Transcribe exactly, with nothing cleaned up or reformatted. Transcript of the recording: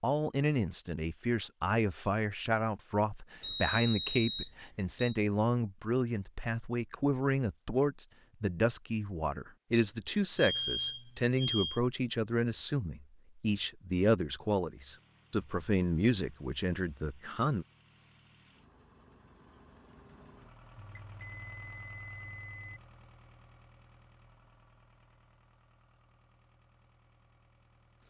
All in an instant a fierce eye of fire shot out froth behind the cape and sent a long, brilliant pathway quivering athwart the dusky water. It is the two sexes tending to approach each other and assuming each the other's qualities. Of profane music which entered the con.